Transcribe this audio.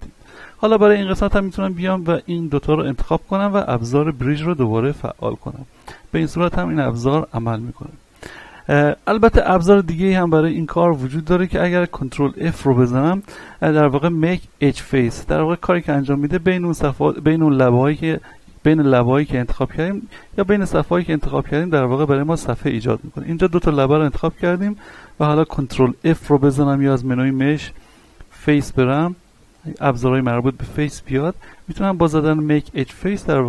حالا برای این قسمت هم میتونم بیام و این دوتا رو انتخاب کنم و ابزار بریج رو دوباره فعال کنم. به این صورت هم این ابزار عمل میکنه. البته ابزار دیگه هم برای این کار وجود داره که اگر کنترل F رو بزنم در واقع make edge face در واقع کاری که انجام میده بین اون صفحات بین لبه‌هایی که انتخاب کردیم یا بین صفحه‌هایی که انتخاب کردیم در واقع برای ما صفحه ایجاد میکنه. اینجا دو تا لبه رو انتخاب کردیم و حالا کنترل F رو بزنم یا از منوی مش فیس برم ابزارهای مربوط به فیس بیاد میتونم با زدن make edge face در